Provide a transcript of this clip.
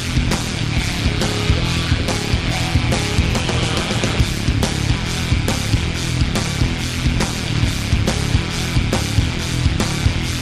(no speech)